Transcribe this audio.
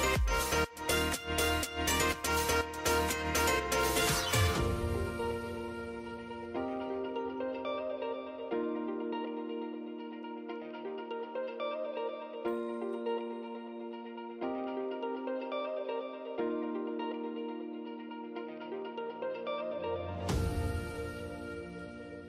(no speech)